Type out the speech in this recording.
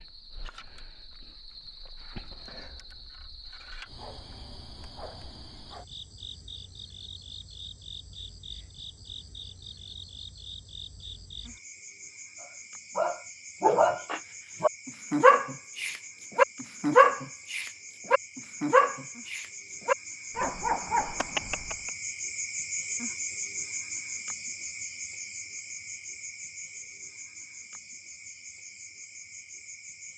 (no speech)